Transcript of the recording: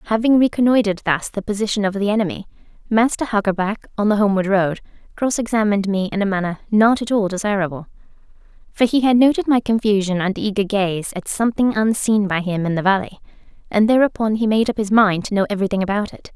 Having reconnoitred thus the position of the enemy, Master Huckerback, on the homeward road, cross-examined me in a manner not at all desirable. For he had noted my confusion and eager gaze at something unseen by him in the valley, and thereupon he made up his mind to know everything about it.